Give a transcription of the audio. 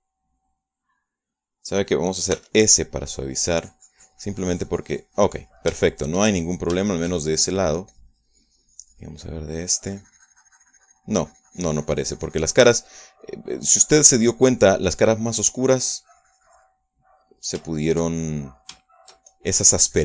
¿Sabe qué? Vamos a hacer S para suavizar. Simplemente porque... Ok, perfecto. No hay ningún problema, al menos de ese lado. Y vamos a ver de este. No parece. Porque las caras... si usted se dio cuenta, las caras más oscuras se pudieron... Esas asperezas